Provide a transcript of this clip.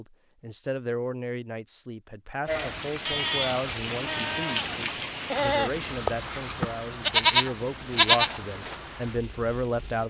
instead of their ordinary night's sleep, had passed a full 24 hours in one continued sleep. The duration of that 24 hours had been irrevocably lost to them, and been forever left out